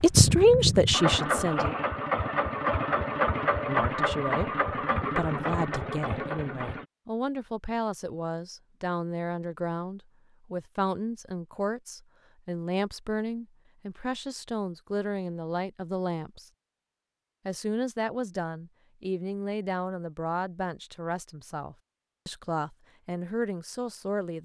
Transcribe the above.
It's strange that she should send it. Marked issue edit, but I'm glad to get it anyway. A wonderful palace it was, down there underground, with fountains and courts, and lamps burning, and precious stones glittering in the light of the lamps. As soon as that was done, Evening lay down on the broad bench to rest himself, dishcloth, and hurting so sorely